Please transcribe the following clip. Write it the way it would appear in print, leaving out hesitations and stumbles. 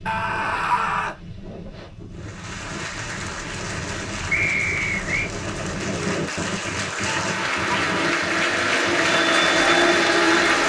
Ah!